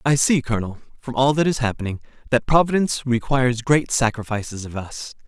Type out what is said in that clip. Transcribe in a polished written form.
I see, Colonel, from all that is happening, that Providence requires great sacrifices of us.